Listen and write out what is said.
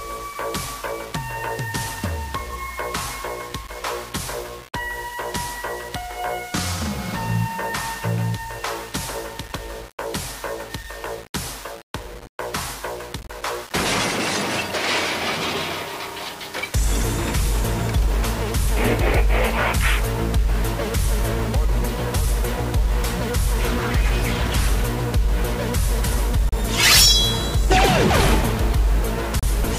(no speech)